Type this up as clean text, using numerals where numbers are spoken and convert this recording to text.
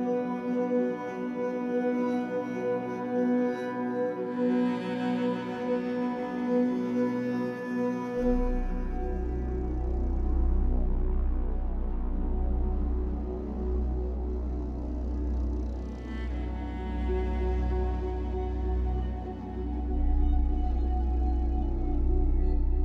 (no speech)